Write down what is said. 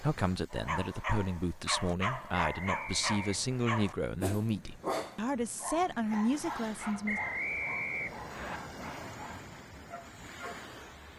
How comes it then that at the polling booth this morning I did not perceive a single Negro in the whole meeting? Hard is set on her music lessons, Miss.